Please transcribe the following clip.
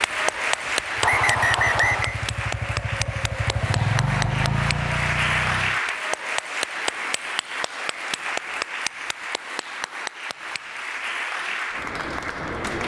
(no speech)